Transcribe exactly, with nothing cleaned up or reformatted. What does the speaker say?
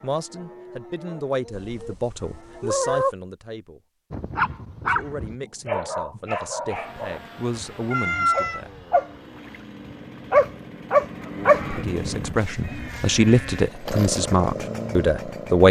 Marston had bidden the waiter leave the bottle and the siphon on the table. He was already mixing himself another stiff peg. Was a woman who stood there. A piteous expression as she lifted it to Missus March. Buddha, the waiter.